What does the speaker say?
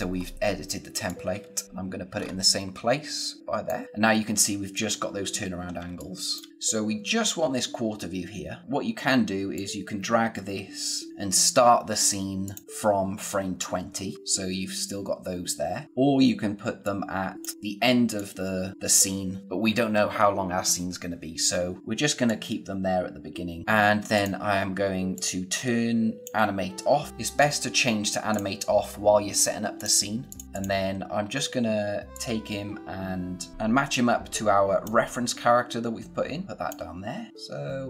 So we've edited the template. I'm going to put it in the same place by there. And now you can see we've just got those turnaround angles. So we just want this quarter view here. What you can do is you can drag this and start the scene from frame 20. So you've still got those there. Or you can put them at the end of the scene, but we don't know how long our scene's going to be. So we're just going to keep them there at the beginning. And then I am going to turn animate off. It's best to change to animate off while you're setting up the scene. And then I'm just gonna take him and match him up to our reference character that we've put in. Put that down there. So